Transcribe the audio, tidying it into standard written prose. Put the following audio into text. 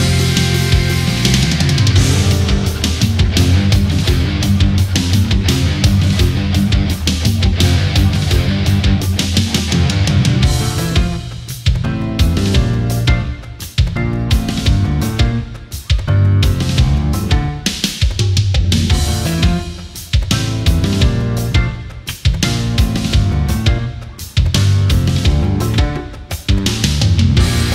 (no speech)